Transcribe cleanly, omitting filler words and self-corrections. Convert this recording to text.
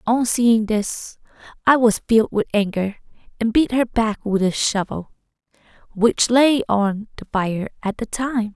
On seeing this, I was filled with anger and beat her back with a shovel, which lay on the fire at the time.